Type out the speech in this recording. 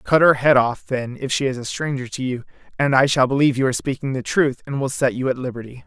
Cut her head off, then, if she is a stranger to you, and I shall believe you are speaking the truth and will set you at liberty."